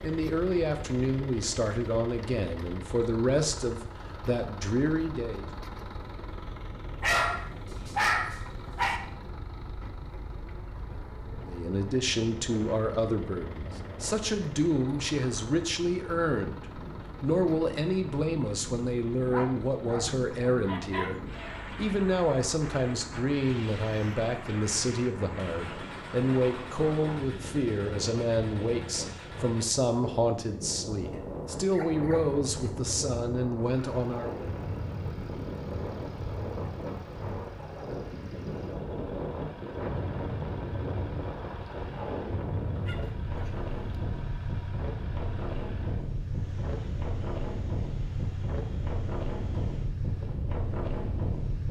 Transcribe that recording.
In the early afternoon we started on again, and for the rest of that dreary day, in addition to our other burdens, such a doom she has richly earned, nor will any blame us when they learn what was her errand here. Even now I sometimes dream that I am back in the city of the heart, and wake cold with fear as a man wakes from some haunted sleep. Still we rose with the sun and went on our way.